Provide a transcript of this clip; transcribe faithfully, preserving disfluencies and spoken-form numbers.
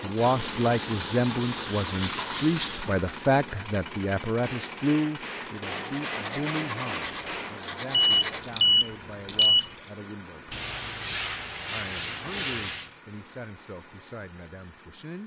wasp-like resemblance was increased by the fact that the apparatus flew with a deep, booming hum, exactly the sound made by a wasp at a window pane. "I am hungry," and he sat himself beside Madame Truchen